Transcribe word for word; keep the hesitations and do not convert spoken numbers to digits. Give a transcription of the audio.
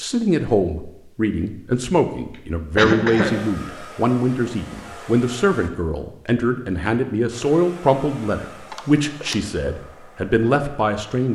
sitting at home, reading and smoking in a very lazy mood one winter's evening, when the servant girl entered and handed me a soiled, crumpled letter, which, she said, had been left by a strange